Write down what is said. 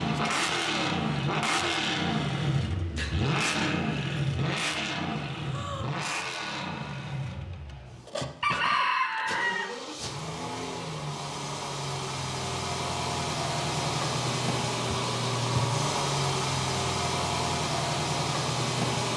(no speech)